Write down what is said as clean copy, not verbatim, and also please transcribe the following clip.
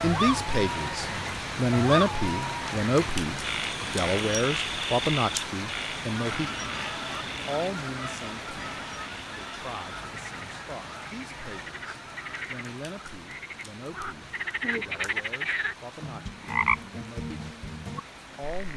In these pages, Lenni Lenape, Lenape, Delawares, Wabanachki, and Mohican all mean the same thing. They're tribes of the same stock. These pages, Lenni Lenape, Lenape, Delawares, Wabanachki, and Mohican all mean